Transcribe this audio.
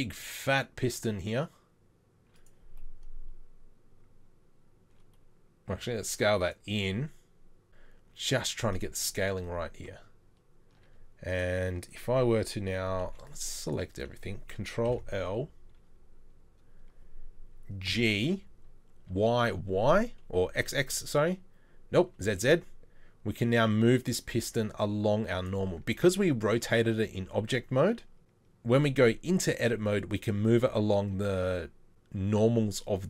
big fat piston here. Actually, let's scale that in. Just trying to get the scaling right here. And if I were to now, let's select everything. Control L, G, Y, Y, or XX, sorry. Nope, ZZ. We can now move this piston along our normal. Because we rotated it in object mode, when we go into edit mode, we can move it along the normals of